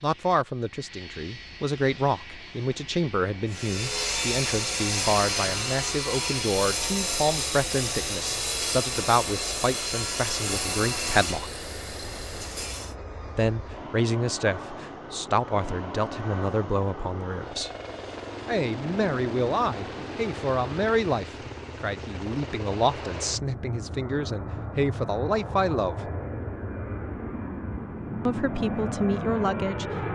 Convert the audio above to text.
Not far from the trysting tree was a great rock, in which a chamber had been hewn, the entrance being barred by a massive oaken door 2 palms' breadth in thickness, studded about with spikes and fastened with a great padlock. Then, raising his staff, stout Arthur dealt him another blow upon the ribs. "Hey, marry will I! Hey for a merry life!" cried he, leaping aloft and snapping his fingers, and "Hey for the life I love!" Of her people to meet your luggage,